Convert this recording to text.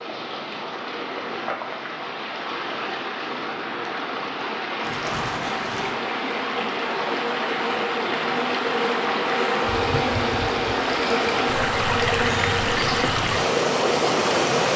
(no speech)